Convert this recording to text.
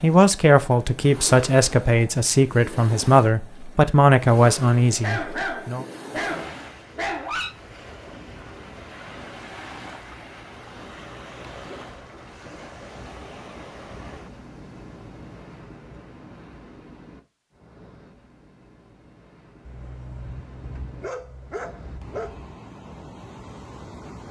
He was careful to keep such escapades a secret from his mother, but Monica was uneasy.